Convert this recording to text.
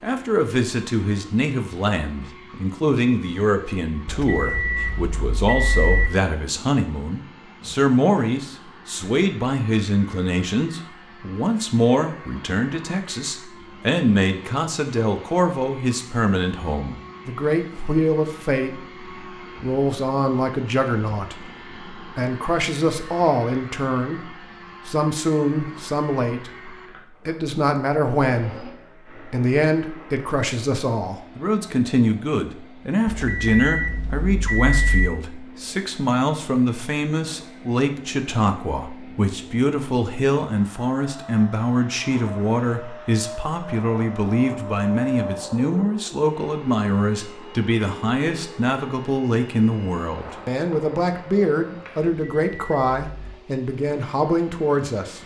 After a visit to his native land, including the European tour, which was also that of his honeymoon, Sir Maurice, swayed by his inclinations, once more returned to Texas and made Casa del Corvo his permanent home. The great wheel of fate rolls on like a juggernaut and crushes us all in turn, some soon, some late. It does not matter when. In the end, it crushes us all. The roads continue good, and after dinner, I reach Westfield, 6 miles from the famous Lake Chautauqua, which beautiful hill and forest embowered sheet of water is popularly believed by many of its numerous local admirers to be the highest navigable lake in the world. And with a black beard, uttered a great cry and began hobbling towards us.